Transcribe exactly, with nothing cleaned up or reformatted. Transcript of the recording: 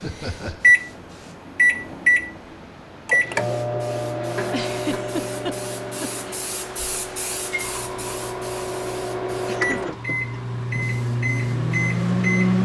(no speech)